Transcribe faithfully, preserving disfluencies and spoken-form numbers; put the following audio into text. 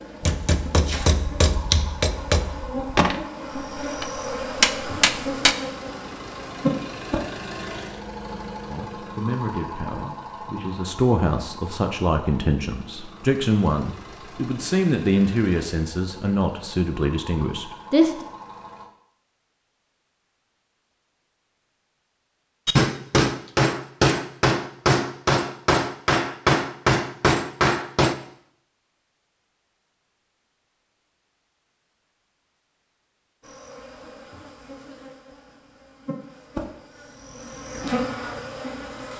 Commemorative power, which is a storehouse of such like intentions. Objection one. It would seem that the interior senses are not suitably distinguished. This